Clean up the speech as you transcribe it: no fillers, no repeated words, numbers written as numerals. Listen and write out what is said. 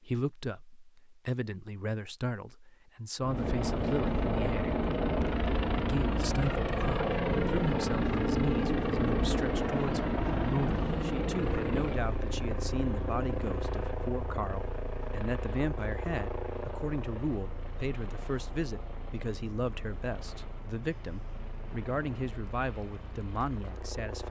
He looked up, evidently rather startled, and saw the face of Lily in the air. He gave a stifled cry and threw himself on his knees with his arms stretched towards her. She too had no doubt that she had seen the body ghost of poor Carl, and that the vampire had, according to rule, paid her the first visit because he loved her best. The victim, regarding his revival with demoniac satisfaction,